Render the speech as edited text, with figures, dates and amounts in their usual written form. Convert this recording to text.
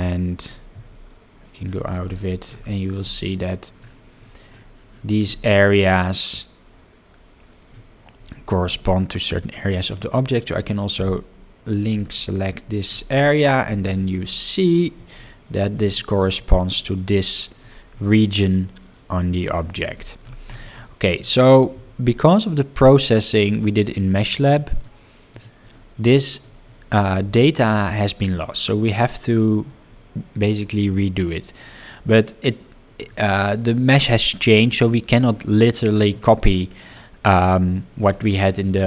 and you can go out of it, and you will see that these areas correspond to certain areas of the object. So I can also select this area, and then you see that this corresponds to this region on the object. Okay, so because of the processing we did in MeshLab, this data has been lost, so we have to basically redo it. But the mesh has changed, so we cannot literally copy what we had in the